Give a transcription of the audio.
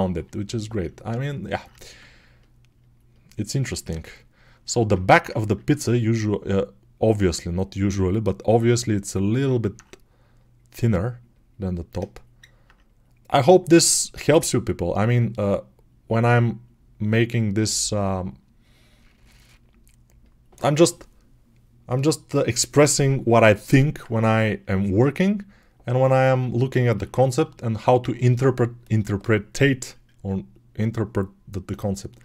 it, which is great. I mean, yeah, it's interesting. So the back of the pizza, obviously, not usually, but obviously it's a little bit thinner than the top. I hope this helps you people. I mean, when I'm making this, I'm just expressing what I think when I am working and when I am looking at the concept and how to interpret the concept.